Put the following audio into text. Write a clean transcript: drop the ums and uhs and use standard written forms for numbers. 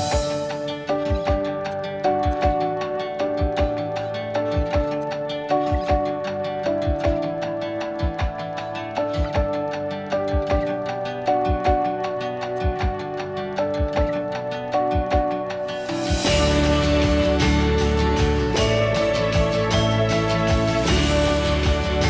(no speech)